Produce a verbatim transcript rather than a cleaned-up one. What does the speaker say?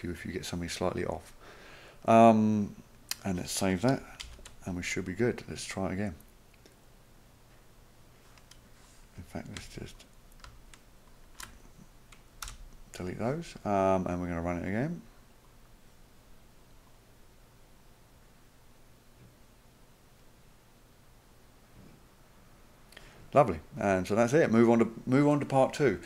if you get something slightly off. Um, and let's save that, and we should be good. Let's try it again. In fact, let's just delete those, um, and we're going to run it again. Lovely, and so that's it. Move on to move on to part two.